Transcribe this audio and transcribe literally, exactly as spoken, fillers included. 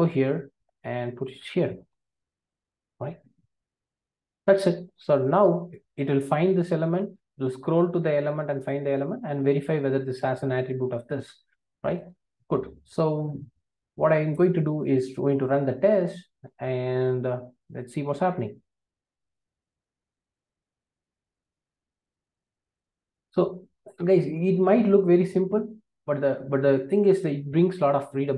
here and put it here, right? That's it. So now it will find this element, it will scroll to the element and find the element and verify whether this has an attribute of this, right? Good. So what I'm going to do is going to run the test and uh, let's see what's happening. So guys, it might look very simple, but the but the thing is that it brings a lot of freedom.